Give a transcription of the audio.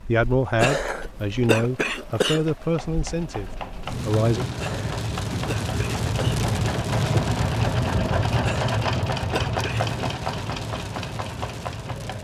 The Admiral had, as you know, a further personal incentive arising.